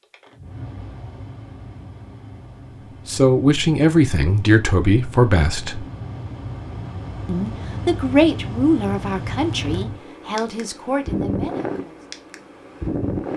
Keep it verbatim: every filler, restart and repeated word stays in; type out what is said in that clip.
So, wishing everything, dear Toby, for best. The great ruler of our country held his court in the meadows.